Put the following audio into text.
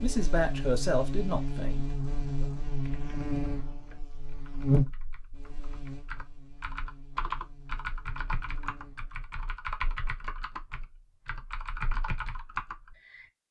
Mrs. Batch herself did not faint.